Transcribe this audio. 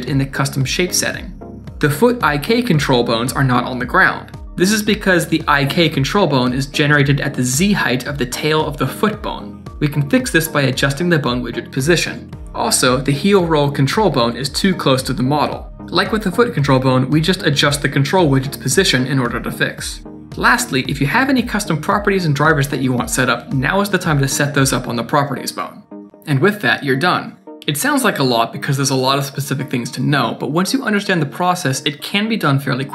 in the custom shape setting. The foot IK control bones are not on the ground. This is because the IK control bone is generated at the Z height of the tail of the foot bone. We can fix this by adjusting the bone widget position. Also, the heel roll control bone is too close to the model. Like with the foot control bone, we just adjust the control widget's position in order to fix. Lastly, if you have any custom properties and drivers that you want set up, now is the time to set those up on the properties bone. And with that, you're done. It sounds like a lot because there's a lot of specific things to know, but once you understand the process, it can be done fairly quickly.